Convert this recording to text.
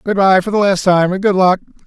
Goodbye for the last time, and good luck.